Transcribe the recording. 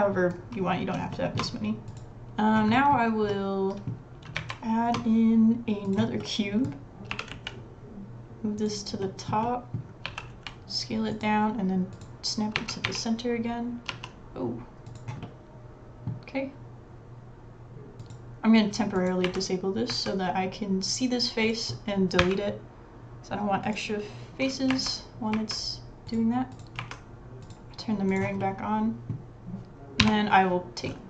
however you want. You don't have to have this many. Now I will add in another cube. Move this to the top, scale it down, and then snap it to the center again. Oh. Okay. I'm going to temporarily disable this so that I can see this face and delete it. So I don't want extra faces when it's doing that. Turn the mirroring back on. And then I will take